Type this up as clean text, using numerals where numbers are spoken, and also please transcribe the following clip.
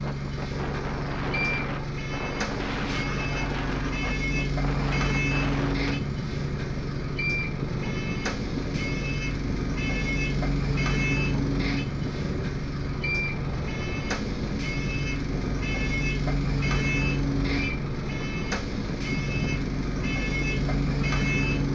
(no speech)